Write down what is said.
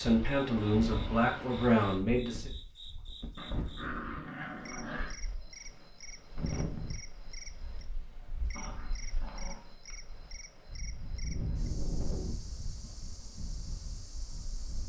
and pantaloons of black or brown made to sit.